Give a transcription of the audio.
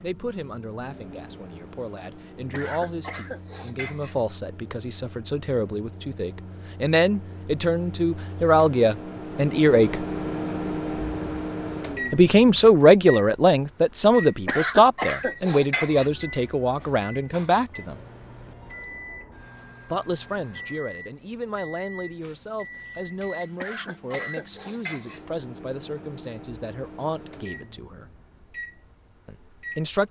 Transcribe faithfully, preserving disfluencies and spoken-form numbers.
They put him under laughing gas one year, poor lad, and drew all his teeth, and gave him a false set because he suffered so terribly with toothache. And then it turned to neuralgia and earache. It became so regular at length that some of the people stopped there and waited for the others to take a walk around and come back to them. Thoughtless friends jeer at it, and even my landlady herself has no admiration for it and excuses its presence by the circumstances that her aunt gave it to her. Instruct